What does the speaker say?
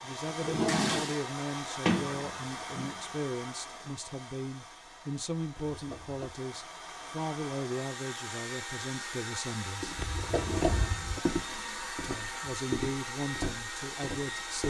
His evident body of men so raw and inexperienced must have been, in some important qualities, far below the average of our representative assemblies. Was indeed wanting to Edward C.